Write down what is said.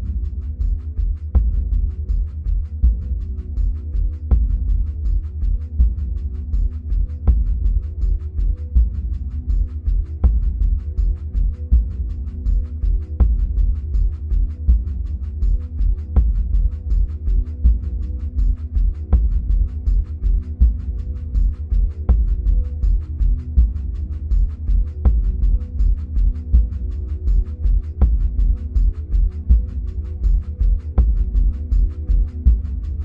(no speech)